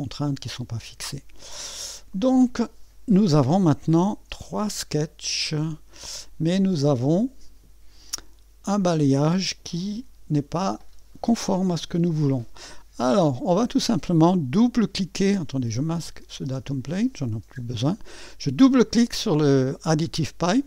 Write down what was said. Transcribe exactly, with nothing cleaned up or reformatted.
contraintes qui ne sont pas fixées. Donc, nous avons maintenant trois sketchs, mais nous avons un balayage qui n'est pas conforme à ce que nous voulons. Alors, on va tout simplement double-cliquer, attendez, je masque ce datum plane, j'en ai plus besoin, je double-clique sur le additive pipe,